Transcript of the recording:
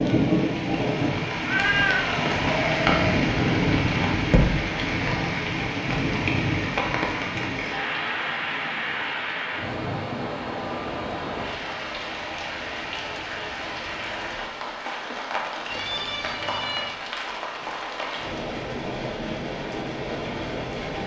(no speech)